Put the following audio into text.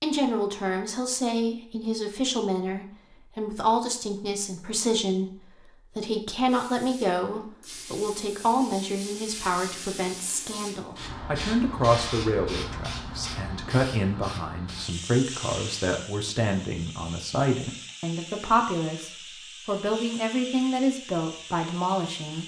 In general terms, he'll say, in his official manner, and with all distinctness and precision, that he cannot let me go, but will take all measures in his power to prevent scandal. I turned across the railway tracks and cut in behind some freight cars that were standing on a siding. And of the populace, for building everything that is built by demolishing,